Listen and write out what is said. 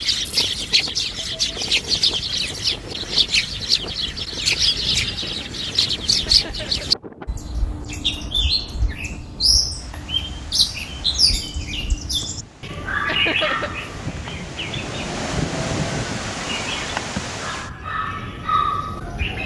(no speech)